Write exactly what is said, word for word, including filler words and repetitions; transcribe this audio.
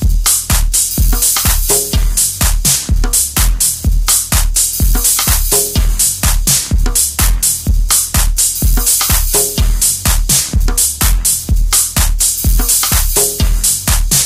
(no speech)